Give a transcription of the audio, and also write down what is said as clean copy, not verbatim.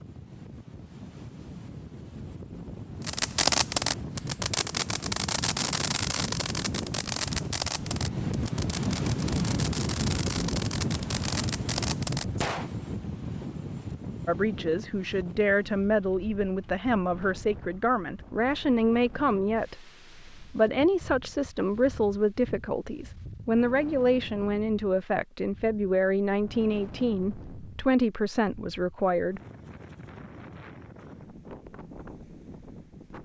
breeches who should dare to meddle even with the hem of her sacred garment. Rationing may come yet, but any such system bristles with difficulties. When the regulation went into effect in February 1918, 20% was required.